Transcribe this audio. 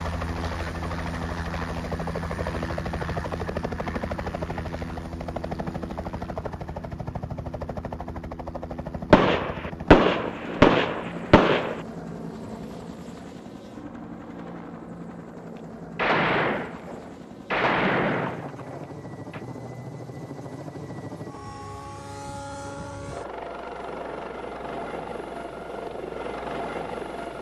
(no speech)